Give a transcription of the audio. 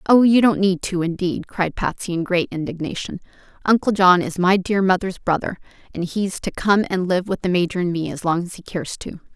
"Oh, you don't need to, indeed," cried Patsy in great indignation. "Uncle John is my dear mother's brother, and he's to come and live with the Major and me as long as he cares to."